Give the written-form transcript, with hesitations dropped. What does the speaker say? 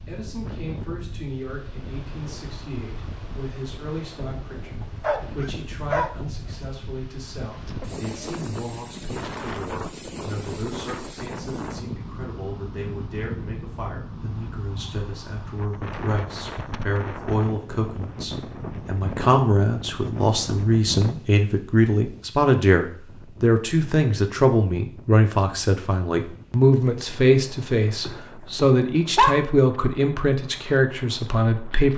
Edison came first to New York in 1868 with his early stock printer, which he tried unsuccessfully to sell. He had seen the Mohawks paint for war, and under those circumstances it seemed incredible that they would dare to make a fire. The negroes fed us afterward with rice prepared with oil of coconuts, and my comrades who had lost their reason ate of it greedily. Spotted Deer, there are two things that trouble me, Running Fox said finally. Movements face to face, so that each type wheel could imprint its characters upon a paper